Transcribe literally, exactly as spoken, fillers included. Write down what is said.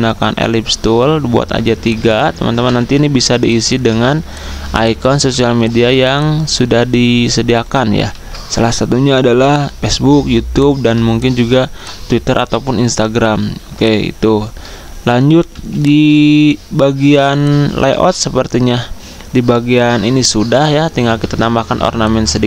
Gunakan ellipse tool, buat aja tiga teman-teman. Nanti ini bisa diisi dengan icon sosial media yang sudah disediakan ya. Salah satunya adalah Facebook, YouTube, dan mungkin juga Twitter ataupun Instagram. Oke, itu. Lanjut di bagian layout, sepertinya di bagian ini sudah ya, tinggal kita tambahkan ornamen sedikit.